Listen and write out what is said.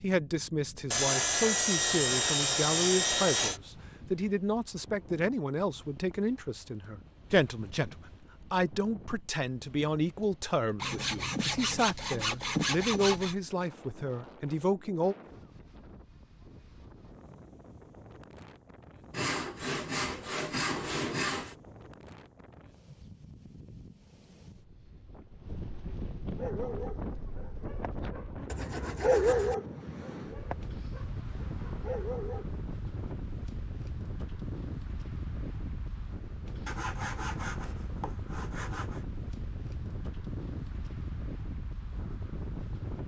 He had dismissed his wife so sincerely from his gallery of pleasures that he did not suspect that anyone else would take an interest in her. Gentlemen, I don't pretend to be on equal terms with you. He sat there, living over his life with her and evoking all...